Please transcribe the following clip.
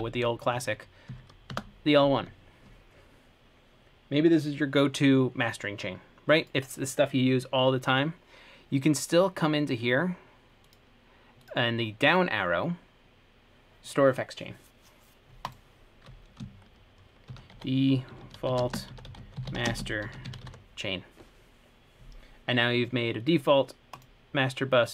with the old classic, the L1. Maybe this is your go-to mastering chain, right? If it's the stuff you use all the time, you can still come into here and the down arrow, store effects chain. Default master chain. And now you've made a default master bus